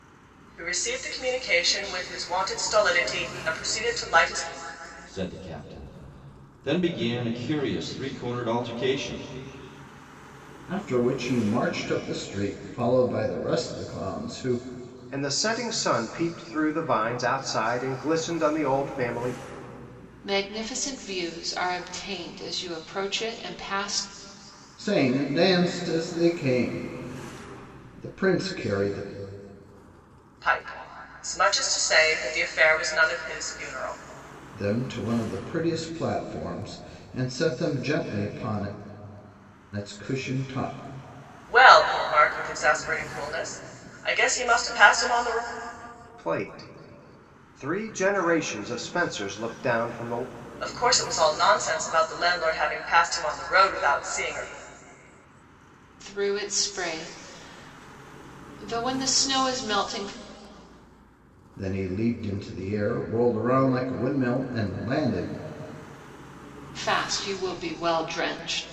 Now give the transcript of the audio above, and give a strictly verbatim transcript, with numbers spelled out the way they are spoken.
He received the communication with his wonted stolidity and proceeded to light his... said the captain. Then began a curious three-cornered altercation. After which he marched up the street, followed by the rest of the clowns, who... And the setting sun peeped through the vines outside and glistened on the old family. Magnificent views are obtained as you approach it and pass... Sang and danced as they came. The prince carried the pipe, as much as to say that the affair was none of his funeral. Them to one of the prettiest platforms, and set them gently upon it, its cushioned top. Well, he remarked with exasperating coolness, I guess he must have passed him on the plate. Three generations of Spencers looked down from the... Of course it was all nonsense about the landlord having passed him on the road without seeing her. Through its spray. Though when the snow is melting... Then he leaped into the air, rolled around like a windmill, and landed. Fast you will be well drenched.